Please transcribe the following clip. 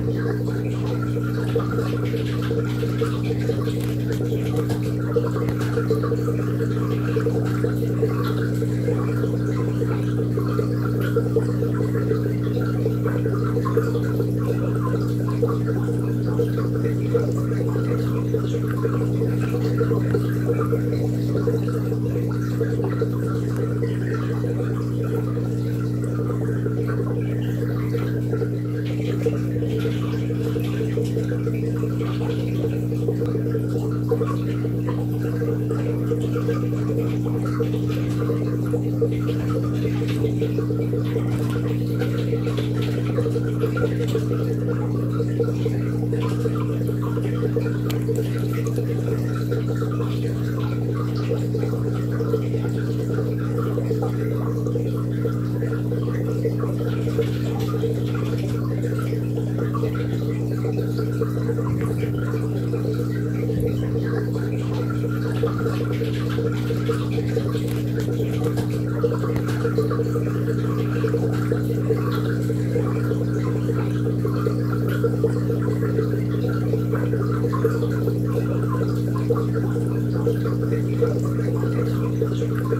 (no speech)